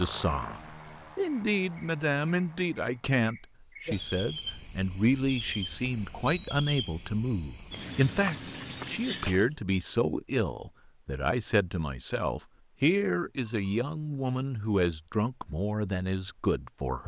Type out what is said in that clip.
saw. "Indeed, madame, indeed I can't," she said, and really she seemed quite unable to move. In fact, she appeared to be so ill that I said to myself, "Here is a young woman who has drunk more than is good for her."